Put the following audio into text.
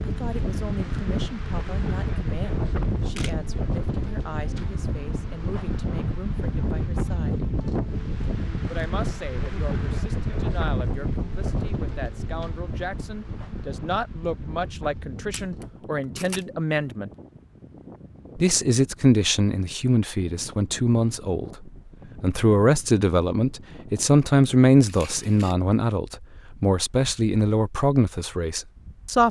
I thought it was only permission, Papa, not command, she answered, lifting her eyes to his face and moving to make room for him by her side. But I must say that your persistent denial of your complicity with that scoundrel Jackson does not look much like contrition or intended amendment. This is its condition in the human fetus when 2 months old, and through arrested development it sometimes remains thus in man when adult, more especially in the lower Prognathes race.